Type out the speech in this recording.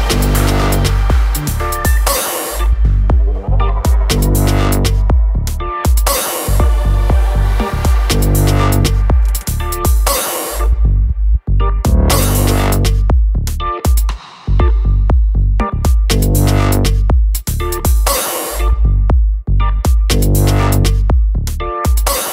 (no speech)